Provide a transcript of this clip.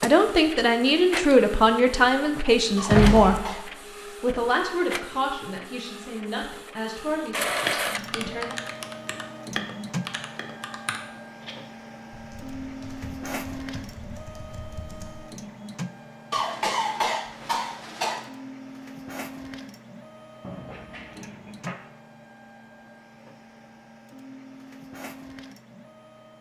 I don't think that I need intrude upon your time and patience anymore. With a last word of caution that he should say nothing as Torby returned.